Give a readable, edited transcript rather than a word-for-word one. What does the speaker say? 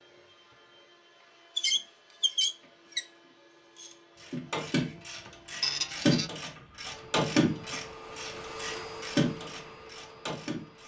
(no speech)